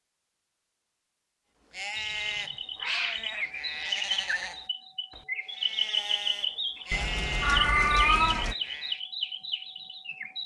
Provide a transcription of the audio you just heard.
(no speech)